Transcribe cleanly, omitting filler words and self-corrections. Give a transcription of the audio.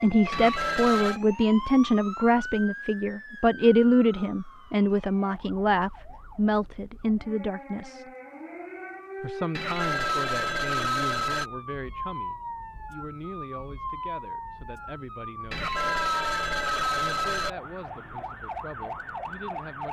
and he stepped forward with the intention of grasping the figure, but it eluded him, and with a mocking laugh, melted into the darkness. For some time before that game, you and Grant were very chummy. You were nearly always together, so that everybody noticed. I'm afraid that was the principal trouble. You didn't have much